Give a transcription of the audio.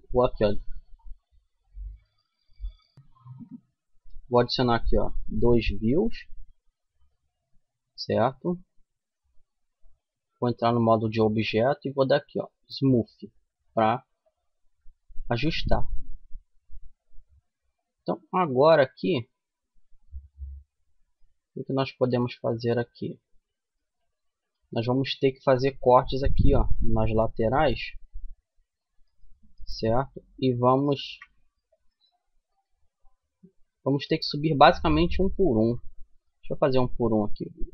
Vou adicionar aqui, ó, 2 views, certo? Vou entrar no modo de objeto e vou dar aqui, ó, Smooth, para ajustar. Então agora aqui, o que nós podemos fazer aqui? Nós vamos ter que fazer cortes aqui, ó, nas laterais, certo? E vamos ter que subir basicamente um por um. Deixa eu fazer um por um aqui.